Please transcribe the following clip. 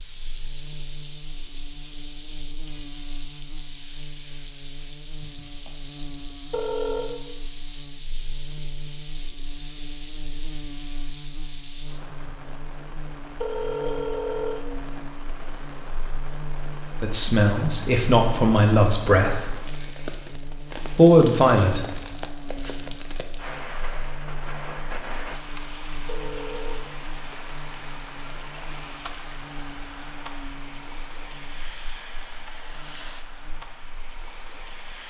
That smells, if not from my love's breath. Forward, violet.